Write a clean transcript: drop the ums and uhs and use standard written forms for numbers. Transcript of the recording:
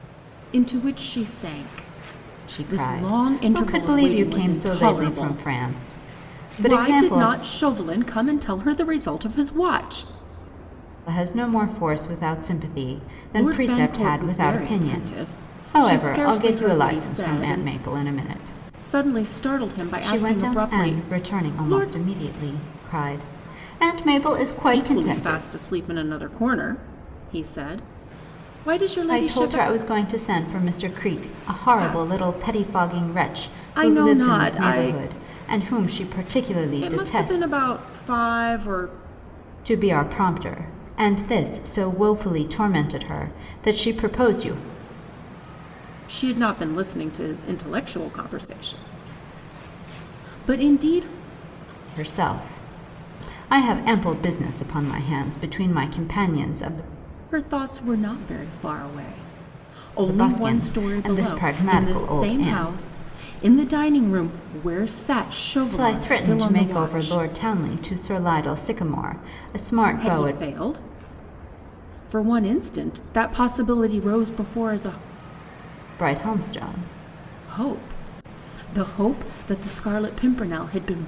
into which she sank. She cried. This long interval Who could believe you came so lately from France? But why did not Chauvelin come and tell her the result of his watch? Has no more force without sympathy than Lord precept had without opinion. However, I'll get you a license from Aunt Maple in a minute. Suddenly startled him by asking abruptly, and, returning almost immediately, cried, Aunt Maple is quite contented. Fast asleep in another corner, he said. Why does your ladyship... I told her I was going to send for Mr. Creek, a horrible little pettifogging wretch who lives in this neighborhood, and whom she particularly detests. It must have been about 5 or... To be our prompter, and this so woefully tormented her that she proposed you. She had not been listening to his intellectual conversation. But indeed... Herself. I have ample business upon my hands between my companions of the... Her thoughts were not very far away. Only one story below, in this same house, in the dining room where sat Chauvelin, till I threatened to make over Lord Townley to Sir Lydell Sycamore, a smart beau. Had he failed? For one instant, that possibility rose before as a bright homestone. Hope. The hope that the Scarlet Pimpernel had been